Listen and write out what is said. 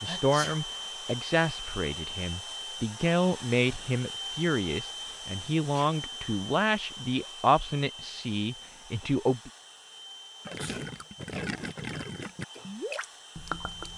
The storm exasperated him. The gale made him furious, and he longed to lash the obstinate sea into